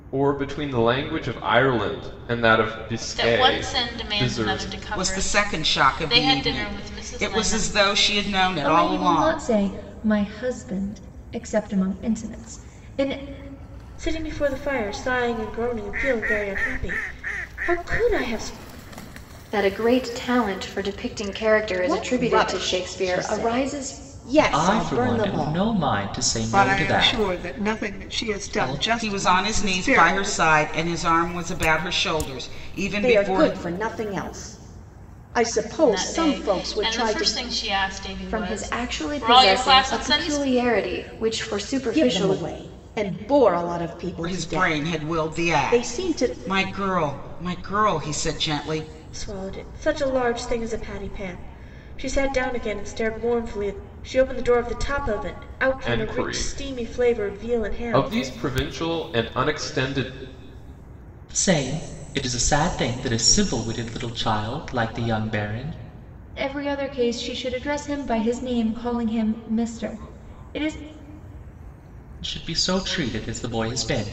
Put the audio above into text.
or between the language of Ireland and that of Biscay. That one son demands another to cover. Was the second shock of the evening. They had dinner with Mrs. It was as though she had known it all along. I will not say my husband, except among intimates. Sitting before the fire, sighing and groaning and feeling very unhappy. How could I have... That a great talent for depicting character is attributed to Shakespeare arises... Yes, I, for one, have no mind to say no to that. But I am sure that nothing that she has done just... He was on his knees by her side, and his arm was about her shoulders, even before... They are good for nothing else. I suppose some folks would try to... And the first thing she asked Davy was... From his actually possessing a peculiarity, which for superficial... Give them away, and bore a lot of people to death. His brain had willed the act. They seemed to... My girl, he said gently. Swallowed it. Such a large thing as a patty pan. She sat down again and stared mournfully at... She opened the door of the top oven. Out came a rich, steamy flavored veal and ham. Of these provincial and unextended... Say, it is a sad thing that a simple-witted little child, like the young Baron... Every other case she should address him by his name, calling him Mr. It is... should be so treated as the boy has been.